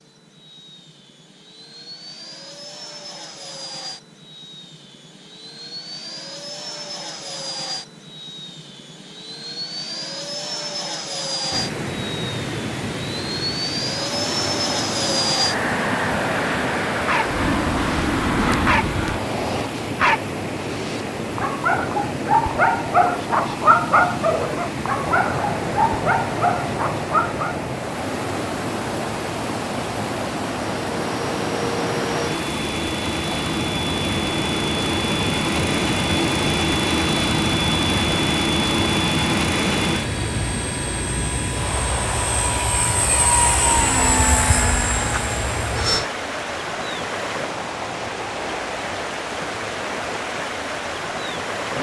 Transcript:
(no speech)